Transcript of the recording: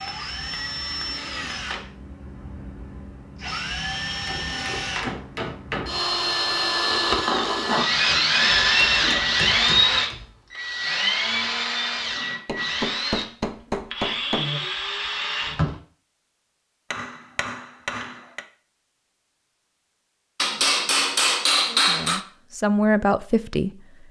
Somewhere about 50.